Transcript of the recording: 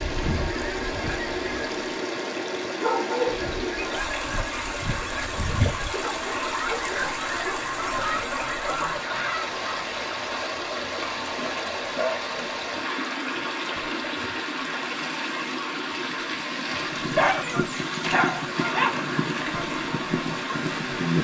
(no speech)